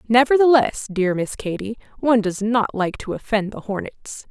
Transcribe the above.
Nevertheless, dear Miss Katy, one does not like to offend the hornets.